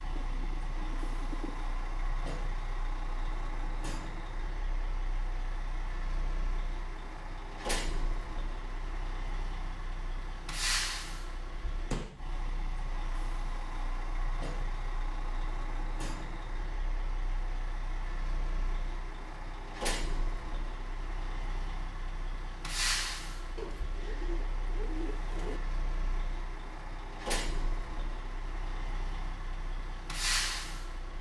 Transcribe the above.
(no speech)